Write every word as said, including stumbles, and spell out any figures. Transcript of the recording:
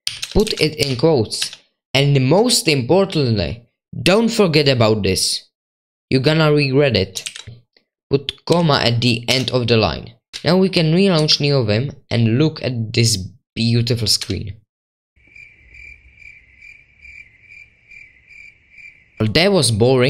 Put it in quotes. And most importantly, don't forget about this. You're gonna regret it. Put comma at the end of the line. Now we can relaunch NeoVim and look at this beautiful screen. Well, that was boring.